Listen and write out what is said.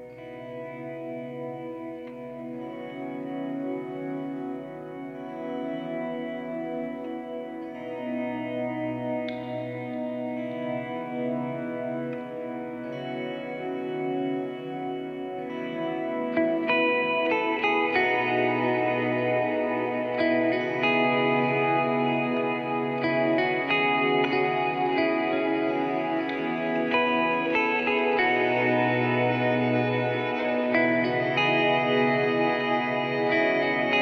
(no speech)